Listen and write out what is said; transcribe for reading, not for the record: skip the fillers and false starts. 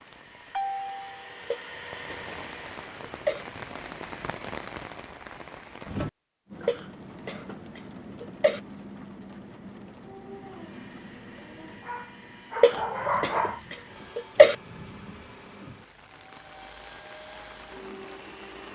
(no speech)